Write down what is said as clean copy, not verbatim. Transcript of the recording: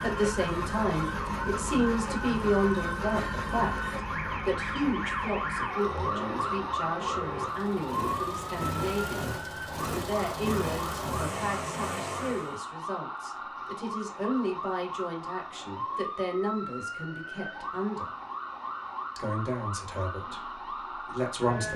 At the same time, it seems to be beyond all doubt the fact that huge flocks of wood pigeons reach our shores annually from Scandinavia, and their inroads have had such serious results that it is only by joint action that their numbers can be kept under. It's going down, said Herbert. Let's run to them.